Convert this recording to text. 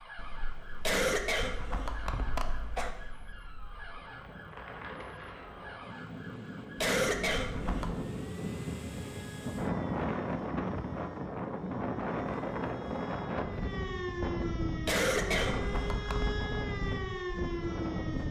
(no speech)